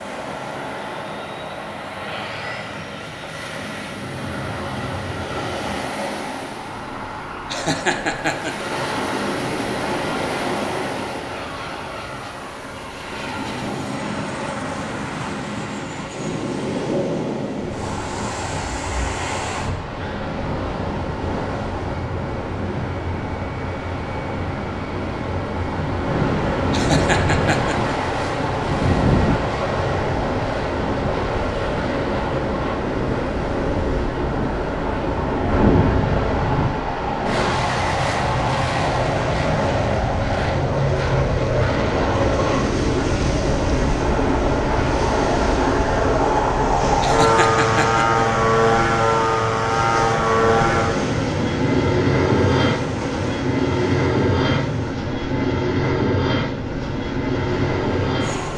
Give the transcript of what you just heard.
(no speech)